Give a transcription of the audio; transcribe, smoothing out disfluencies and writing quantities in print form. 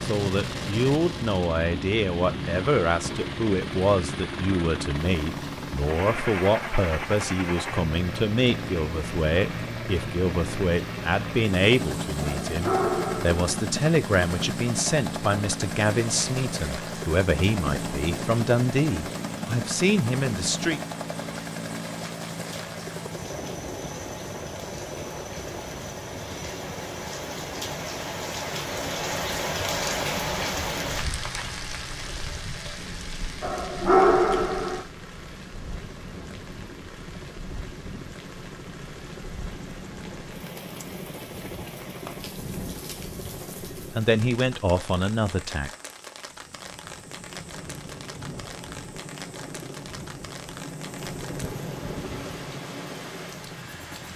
so that you'd no idea whatever as to who it was that you were to meet, nor for what purpose he was coming to meet Gilverthwaite. If Gilverthwaite had been able to meet him. There was the telegram which had been sent by Mr. Gavin Smeaton, whoever he might be, from Dundee. I've seen him in the street. And then he went off on another tack.